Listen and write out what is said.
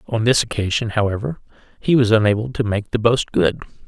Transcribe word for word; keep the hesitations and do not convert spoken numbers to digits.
On this occasion, however, he was unable to make the boast good.